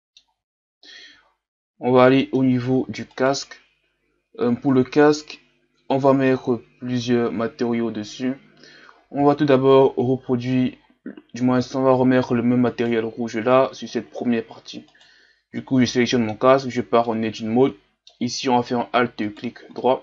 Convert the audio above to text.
On va aller au niveau du casque. Pour le casque, on va mettre plusieurs matériaux dessus. On va tout d'abord reproduire, du moins on va remettre le même matériel rouge là sur cette première partie. Du coup je sélectionne mon casque, je pars en Edit Mode. Ici on va faire un Alt clic droit.